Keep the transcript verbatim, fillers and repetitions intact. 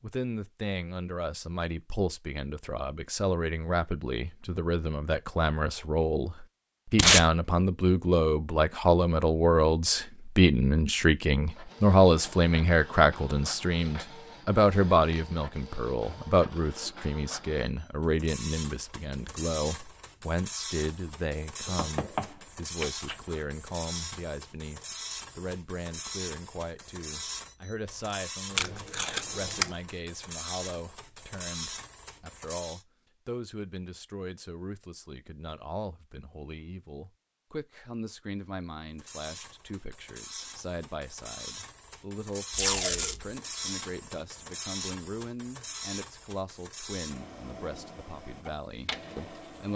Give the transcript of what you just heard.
Within the thing under us a mighty pulse began to throb, accelerating rapidly to the rhythm of that clamorous roll. Deep down upon the blue globe, like hollow metal worlds, beaten and shrieking, Norhala's flaming hair crackled and streamed. About her body of milk and pearl, about Ruth's creamy skin, a radiant nimbus began to glow. Whence did they come? His voice was clear and calm, the eyes beneath. The red brand clear and quiet too. I heard a sigh from Ruth, wrested my gaze from the hollow, turned. After all, those who had been destroyed so ruthlessly could not all have been wholly evil. Quick on the screen of my mind flashed two pictures, side by side. The little four-wave print in the great dust of a crumbling ruin, and its colossal twin on the breast of the poppied valley. And